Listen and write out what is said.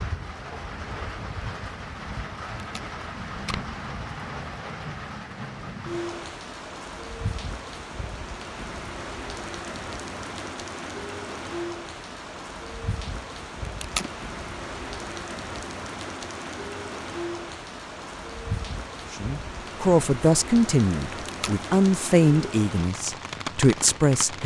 Crawford thus continued, with unfeigned eagerness, to express